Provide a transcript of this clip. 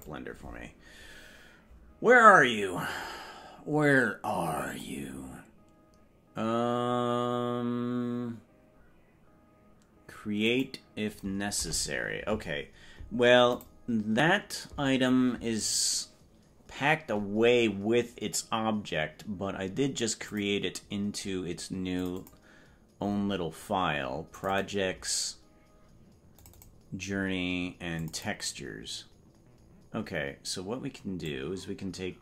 blender for me. Where are you? Where are you? Create if necessary. Okay. Well, that item is packed away with its object, but I did just create it into its new own little file. Projects, journey, and textures. Okay, so what we can do is we can take